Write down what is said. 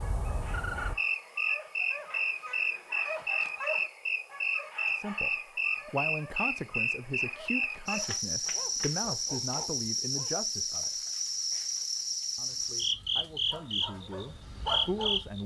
Simple. While in consequence of his acute consciousness, the mouse does not believe in the justice of it. Honestly, I will tell you, Hugu, fools and